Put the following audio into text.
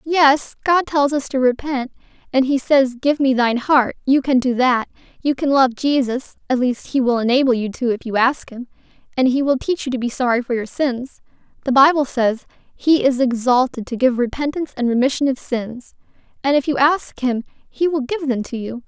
Yes, God tells us to repent, and He says, give me thine heart. You can do that. You can love Jesus, at least He will enable you to if you ask Him, and He will teach you to be sorry for your sins. The Bible says He is exalted to give repentance and remission of sins, and if you ask Him, He will give them to you.